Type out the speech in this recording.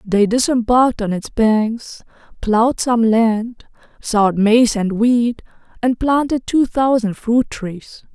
They disembarked on its banks, plowed some land, sowed maize and wheat, and planted 2,000 fruit trees.